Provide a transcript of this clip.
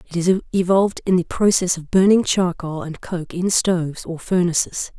It is evolved in the process of burning charcoal and coke in stoves or furnaces.